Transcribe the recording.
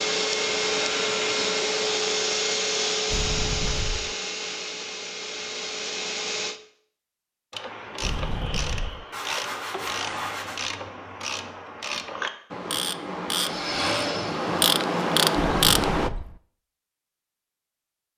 (no speech)